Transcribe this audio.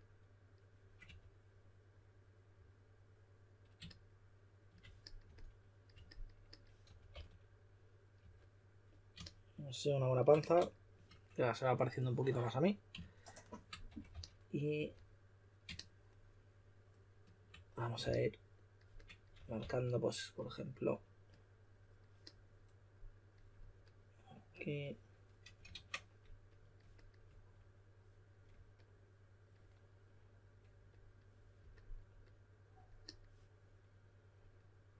Así una buena panza. Ya se va pareciendo un poquito más a mí. Y vamos a ir marcando, pues, por ejemplo, aquí.